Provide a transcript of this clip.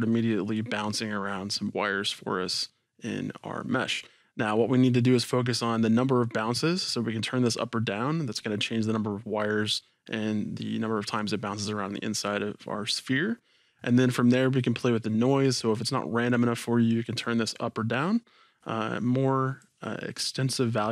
immediately bouncing around some wires for us in our mesh. Now, what we need to do is focus on the number of bounces. So we can turn this up or down. That's going to change the number of wires and the number of times it bounces around the inside of our sphere. And then from there, we can play with the noise. So if it's not random enough for you, you can turn this up or down. More extensive value